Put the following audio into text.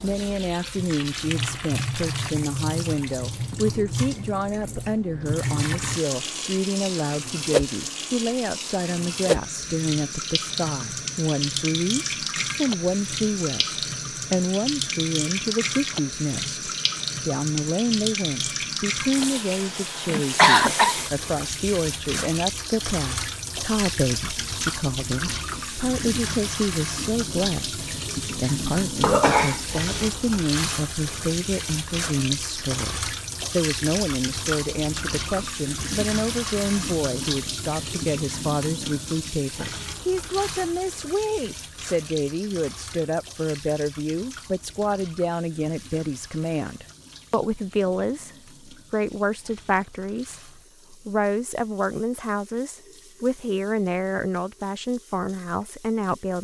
Many an afternoon she had spent perched in the high window, with her feet drawn up under her on the sill, reading aloud to Davy, who lay outside on the grass staring up at the sky. One flew east, and one flew west, and one flew into the cuckoo's nest. Down the lane they went, between the rows of cherry trees, across the orchard and up the path. "Tar Baby," she called him, partly because he was so black, and partly because that was the name of her favorite Uncle Remus store. There was no one in the store to answer the question but an overgrown boy who had stopped to get his father's weekly paper. "He's looking this way," said Davy, who had stood up for a better view, but squatted down again at Betty's command. What with villas, great worsted factories, rows of workmen's houses, with here and there an old-fashioned farmhouse and outbuildings,